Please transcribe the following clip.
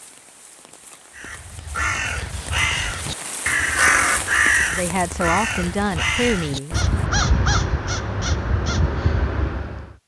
They had so often done at prayer meetings.